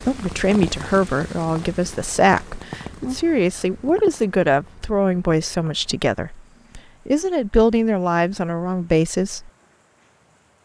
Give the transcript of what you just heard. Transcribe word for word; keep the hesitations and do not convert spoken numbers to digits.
Don't betray me to Herbert, or I'll give us the sack. And seriously, what is the good of throwing boys so much together? Isn't it building their lives on a wrong basis?